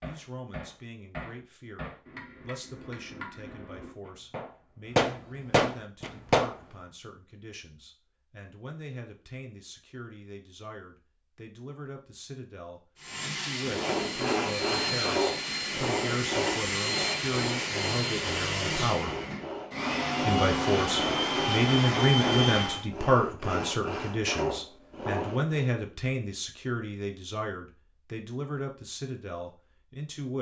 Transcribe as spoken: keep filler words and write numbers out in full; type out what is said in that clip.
These Romans, being in great fear, lest the place should be taken by force, made an agreement with them to depart upon certain conditions. And when they had obtained the security they desired, they delivered up the citadel, into which the people of Paris put a garrison for their own security, and held it in their own power, and by force made an agreement with them to depart upon certain conditions. And when they had obtained the security they desired, they delivered up the citadel, into which